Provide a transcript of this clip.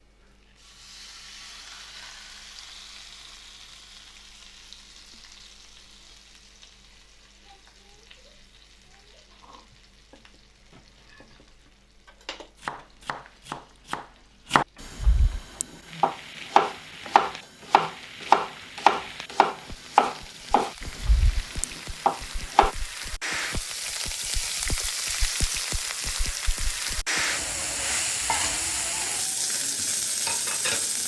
(no speech)